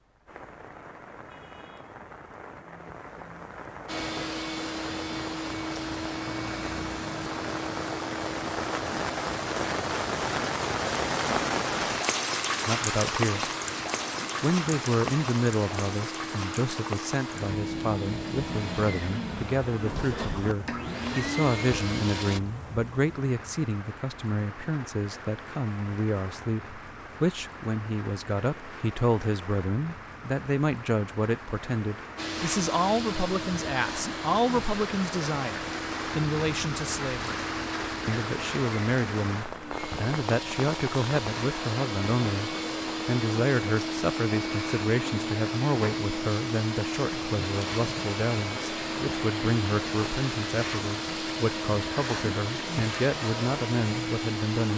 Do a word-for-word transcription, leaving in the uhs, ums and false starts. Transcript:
Not without tears. When they were in the middle of harvest, and Joseph was sent by his father, with his brethren, to gather the fruits of the earth, he saw a vision in a dream, but greatly exceeding the customary appearances that come when we are asleep; which, when he was got up, he told his brethren, that they might judge what it portended. This is all Republicans ask, all Republicans desire, in relation to slavery. And that she was a married woman, and that she ought to cohabit with her husband only; and desired her to suffer these considerations to have more weight with her than the short pleasure of lustful dalliance, which would bring her to repentance afterwards, would cause trouble to her, and yet would not amend what had been done in.